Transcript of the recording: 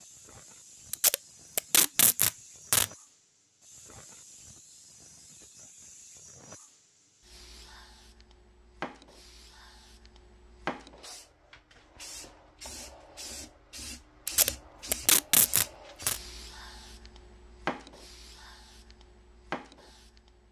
(no speech)